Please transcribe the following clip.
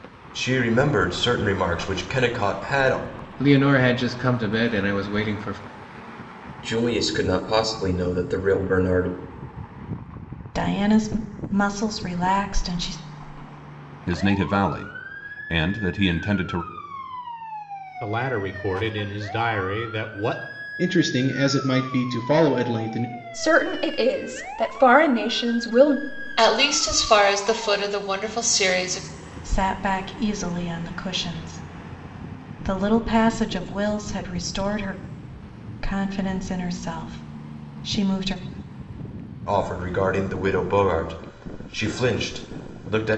She remembered certain remarks which Kennicott had. Leonora had just come to bed and I was waiting for... Julius could not possibly know that the real Bernard... Diana's muscles relaxed and she's... his native valley, and that he intended to... The latter recorded in his diary that what... Interesting as it might be to follow at length in... Certain it is that foreign nations will... At least as far as the foot of the wonderful series of... Sat back easily on the cushions. The little passage of Will's had restored her confidence in herself. She moved her... offered regarding the widow Bogart. She flinched, looked at